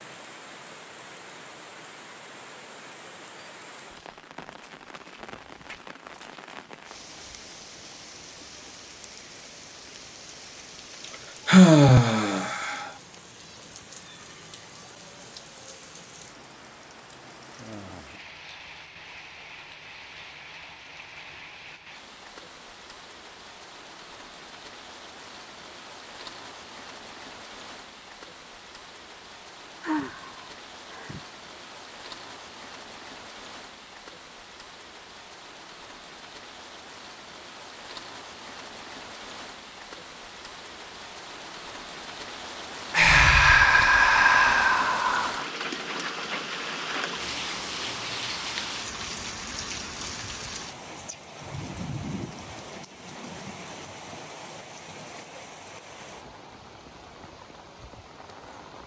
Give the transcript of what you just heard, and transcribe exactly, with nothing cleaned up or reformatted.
(no speech)